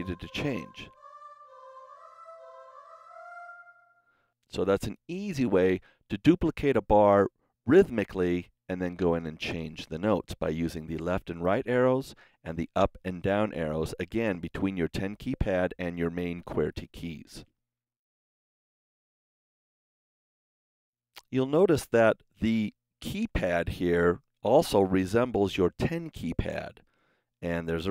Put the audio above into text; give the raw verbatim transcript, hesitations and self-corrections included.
needed to change. So that's an easy way to duplicate a bar rhythmically and then go in and change the notes by using the left and right arrows and the up and down arrows, again, between your ten key pad and your main QWERTY keys. You'll notice that the keypad here also resembles your ten key pad, and there's a